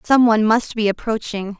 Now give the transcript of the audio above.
Someone must be approaching.